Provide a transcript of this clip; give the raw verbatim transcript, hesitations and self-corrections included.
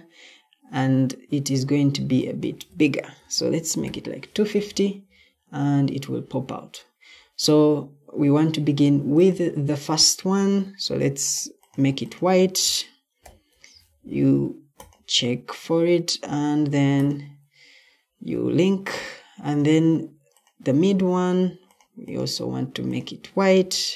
and it is going to be a bit bigger. So let's make it like two fifty and it will pop out. So we want to begin with the first one. So let's make it white. You check for it and then you link, and then the mid one we also want to make it white.